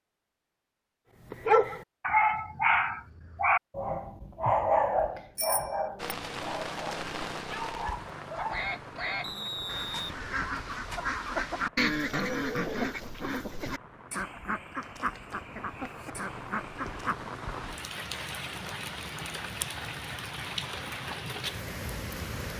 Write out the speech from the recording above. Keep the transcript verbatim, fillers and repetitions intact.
(no speech)